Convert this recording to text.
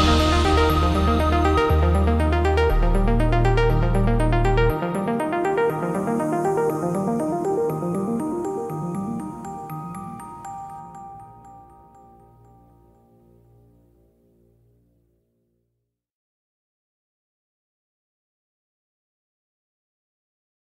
(no speech)